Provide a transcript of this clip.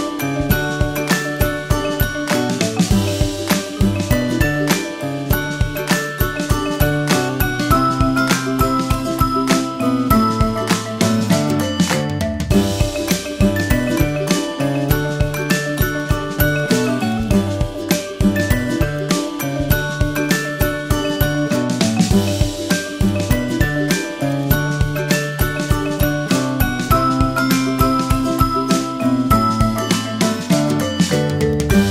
(no speech)